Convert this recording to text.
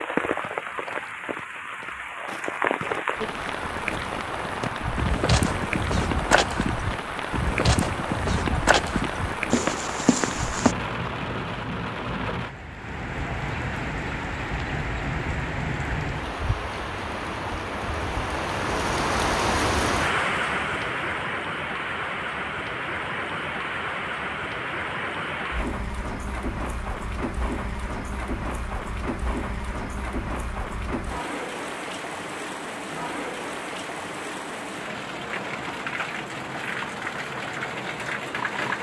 (no speech)